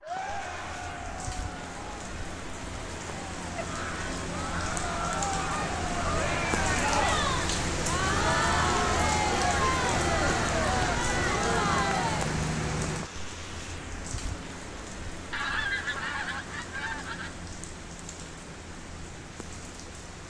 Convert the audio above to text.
(no speech)